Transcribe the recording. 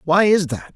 Why is that?